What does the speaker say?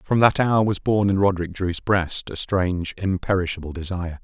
From that hour was born in Roderick Drew's breast a strange, imperishable desire.